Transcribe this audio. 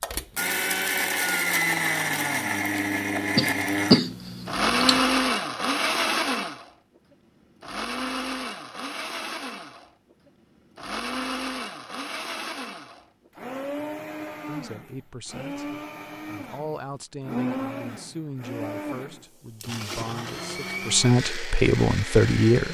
At 8%, and all outstanding on ensuing July 1st would be bond at 6%, payable in 30 years.